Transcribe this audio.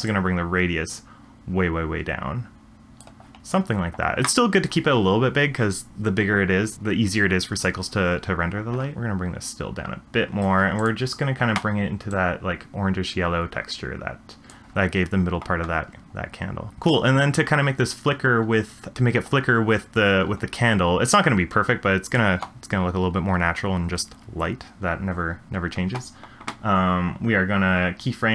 It's going to bring the radius way down. Something like that. It's still good to keep it a little bit big because the bigger it is, the easier it is for Cycles to render the light. We're going to bring this still down a bit more, and we're just going to kind of bring it into that like orangish yellow texture that gave the middle part of that candle. Cool. And then to kind of make this flicker to make it flicker with the candle, it's not going to be perfect, but it's gonna look a little bit more natural and just light. That never changes. We are gonna keyframe